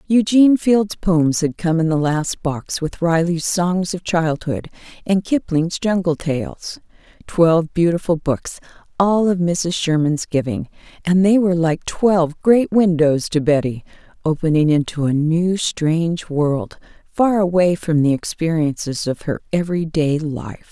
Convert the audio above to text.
Eugene Field's poems had come in the last box with Riley's Songs of Childhood and Kipling's Jungle Tales. 12 beautiful books, all of Mrs. Sherman's giving, and they were like 12 great windows to Betty, opening into a new, strange world, far away from the experiences of her everyday life.